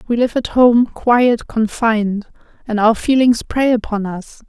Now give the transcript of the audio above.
We live at home, quiet, confined, and our feelings prey upon us.